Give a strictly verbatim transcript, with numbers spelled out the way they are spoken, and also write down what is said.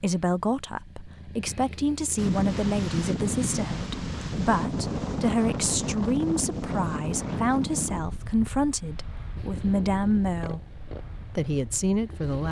Isabel got up, expecting to see one of the ladies of the sisterhood, but, to her extreme surprise, found herself confronted with Madame Meurre. That he had seen it for the last